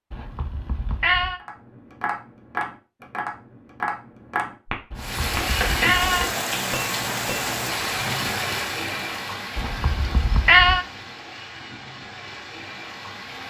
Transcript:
(no speech)